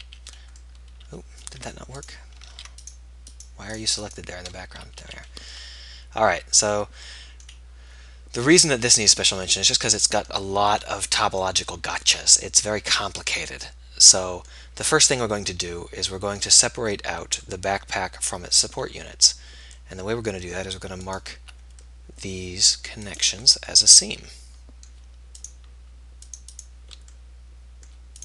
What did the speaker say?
Oh, did that not work? Why are you selected there in the background? There. Alright, so the reason that this needs special mention is just because it's got a lot of topological gotchas. It's very complicated. So the first thing we're going to do is we're going to separate out the backpack from its support units. And the way we're going to do that is we're going to mark these connections as a seam.